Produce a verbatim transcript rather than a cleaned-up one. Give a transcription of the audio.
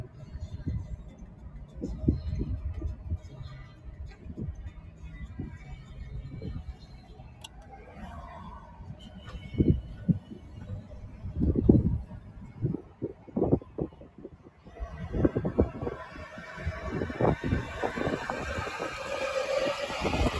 (no speech)